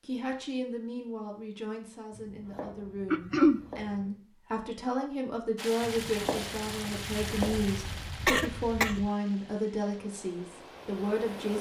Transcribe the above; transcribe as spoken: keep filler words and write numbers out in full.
Kihachi in the meanwhile rejoined Sazan in the other room, and after telling him of the joy with which his father had heard the news, put before him wine and other delicacies, the word of Jason